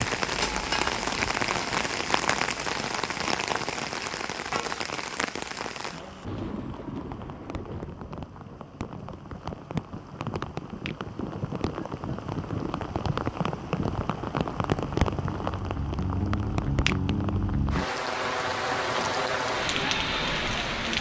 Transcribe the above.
(no speech)